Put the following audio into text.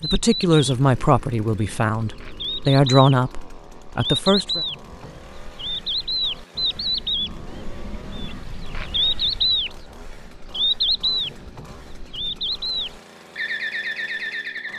The particulars of my property will be found. They are drawn up at the first...